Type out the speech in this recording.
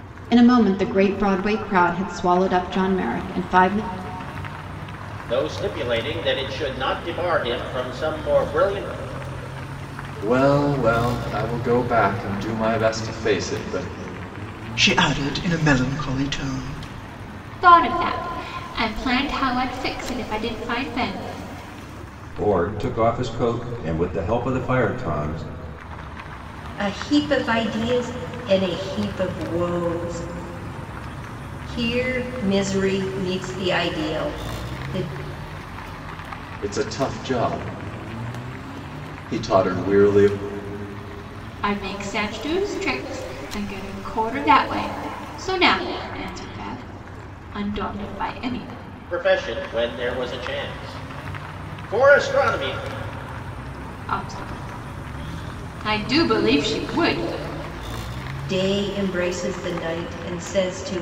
In a moment, the great Broadway crowd had swallowed up John Merrick, and 5 minutes... though stipulating that it should not debar him from some more brilliant... Well, I will go back and do my best to face it, but... she added in a melancholy tone. Thought of that, and planned how I'd fix it if I didn't find Ben. Ord took off his coat, and with the help of the fire tongs... a heap of ideas and a heap of woes. Here, misery meets the ideal. It's a tough job. He tottered wearily. I make Satch do his tricks and get a quarter that way. So now, answered Beth, undaunted by any profession when there was a chance. For astronomy. Obstacle. I do believe she would. Day embraces the night and says to